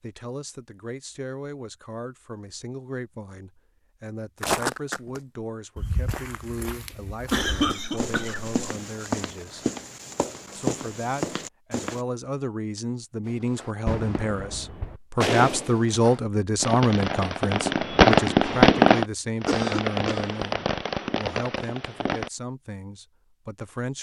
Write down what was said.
They tell us that the great stairway was carved from a single grapevine, and that the cypress wood doors were kept in glue a lifetime before they were hung on their hinges. So for that, as well as other reasons, the meetings were held in Paris. Perhaps the result of the disarmament conference, which is practically the same thing under another name, will help them to forget some things, but the French